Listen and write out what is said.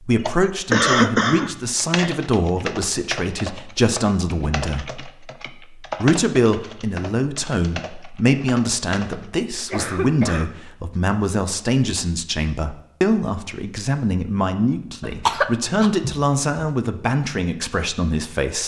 We approached until we had reached the side of a door that was situated just under the window. Rouletabille, in a low tone, made me understand that this was the window of Mademoiselle Stangerson's chamber. Bill, after examining it minutely, returned it to Larsan with a bantering expression on his face.